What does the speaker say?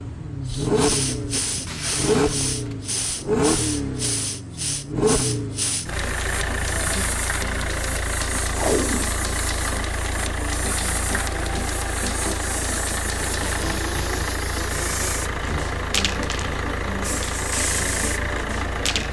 (no speech)